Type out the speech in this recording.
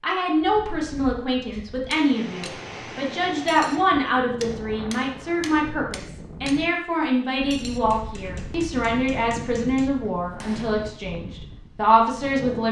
I had no personal acquaintance with any of you, but judged that one out of the 3 might serve my purpose, and therefore invited you all here. They surrendered as prisoners of war until exchanged. The officers with